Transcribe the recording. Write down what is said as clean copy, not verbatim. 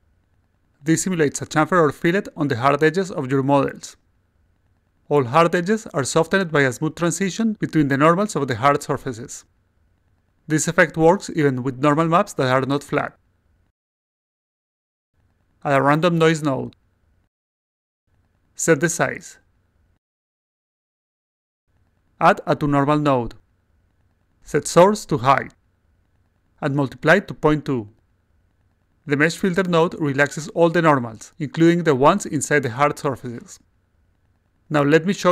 This simulates a chamfer or fillet on the hard edges of your models. All hard edges are softened by a smooth transition between the normals of the hard surfaces. This effect works even with normal maps that are not flat. Add a random noise node. Set the size. Add a toNormal node. Set source to height. And multiply to 0.2. The mesh filter node relaxes all the normals, including the ones inside the hard surfaces. Now let me show